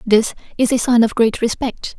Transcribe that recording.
This is a sign of great respect.